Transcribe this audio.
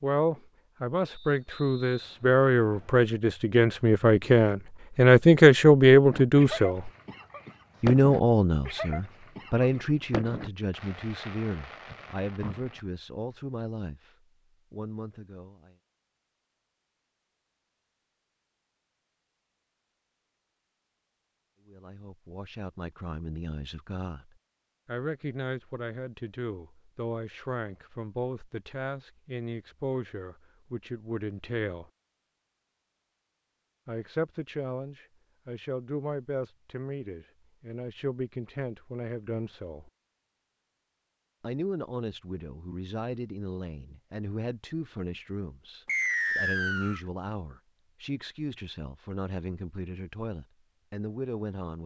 Well, I must break through this barrier of prejudice against me if I can, and I think I shall be able to do so. You know all now, sir, but I entreat you not to judge me too severely. I have been virtuous all through my life. 1 month ago, will, I hope, wash out my crime in the eyes of God. I recognized what I had to do, though I shrank from both the task and the exposure which it would entail. I accept the challenge. I shall do my best to meet it, and I shall be content when I have done so. I knew an honest widow who resided in a lane and who had 2 furnished rooms. At an unusual hour, she excused herself for not having completed her toilet, and the widow went on